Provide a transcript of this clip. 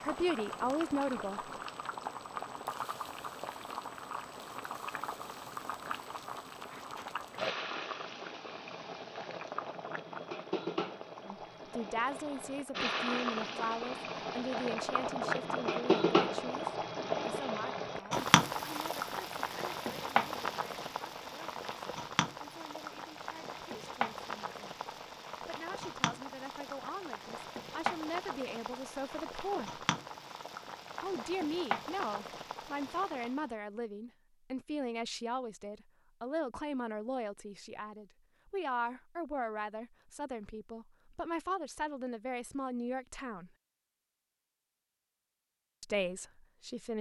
her beauty always notable. Through dazzling seas of perfume and of flowers, under the enchanting shifting green of great trees, and so marked but now she tells me that if I go on like this, I shall never be able to sew for the poor. Oh, dear me, no. My father and mother are living, and feeling, as she always did, a little claim on her loyalty, she added. We are, or were rather, Southern people, but my father settled in a very small New York town. Days, she finished.